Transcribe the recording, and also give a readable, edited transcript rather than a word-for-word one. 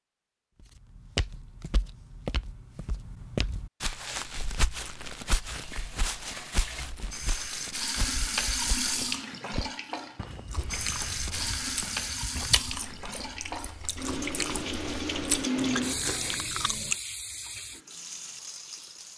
(no speech)